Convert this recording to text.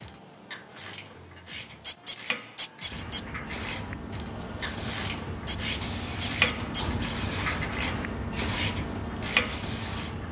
(no speech)